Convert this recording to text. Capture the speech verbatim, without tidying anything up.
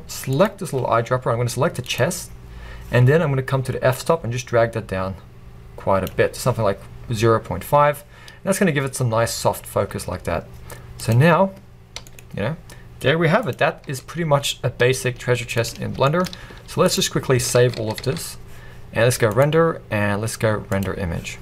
select this little eyedropper. I'm going to select the chest, and then I'm going to come to the f-stop and just drag that down quite a bit, something like zero point five. That's going to give it some nice soft focus like that. So now, you know, there we have it. That is pretty much a basic treasure chest in Blender. So let's just quickly save all of this, and let's go render, and let's go render image.